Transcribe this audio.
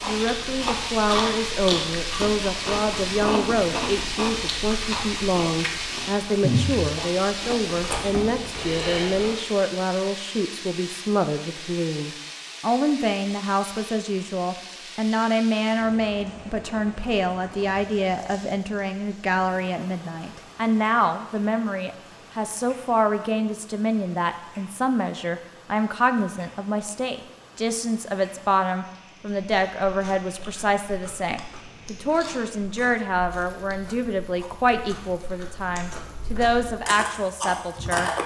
Directly the flower is over, it throws up rods of young growth 18 to 20 feet long. As they mature, they arch over, and next year their many short lateral shoots will be smothered with bloom. All in vain, the house was as usual, and not a man or maid but turned pale at the idea of entering the gallery at midnight. And now the memory has so far regained its dominion that, in some measure, I am cognizant of my state. Distance of its bottom from the deck overhead was precisely the same. The tortures endured, however, were indubitably quite equal for the time to those of actual sepulture,